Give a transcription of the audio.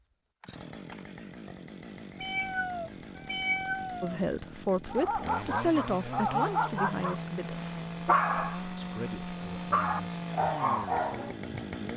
was held forthwith to sell it off at once to the highest bidders. Spread it over